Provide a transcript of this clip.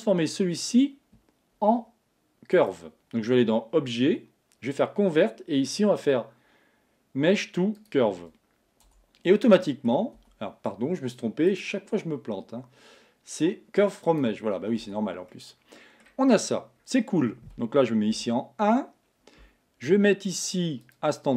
transformer celui-ci en curve. Donc je vais aller dans Objet, je vais faire Convert, et ici on va faire Mesh to Curve. Et automatiquement, alors pardon, je me suis trompé, chaque fois je me plante, hein. C'est Curve from Mesh, voilà, bah oui, c'est normal en plus. On a ça, c'est cool. Donc là je me mets ici en 1, je vais mettre ici un standard.